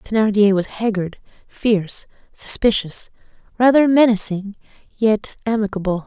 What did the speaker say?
Thénardier was haggard, fierce, suspicious, rather menacing, yet amicable.